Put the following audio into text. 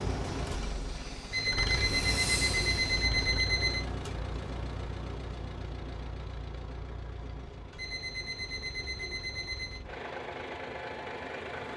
(no speech)